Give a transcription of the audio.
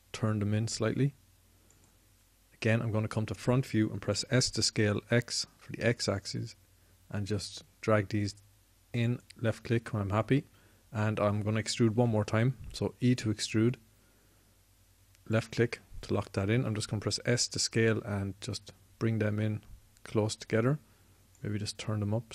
turn them in slightly. Again, I'm going to come to front view and press S to scale X for the X axis and just drag these in, left click when I'm happy, and I'm going to extrude one more time. So E to extrude, left click to lock that in. I'm just going to press S to scale and just bring them in close together. Maybe just turn them up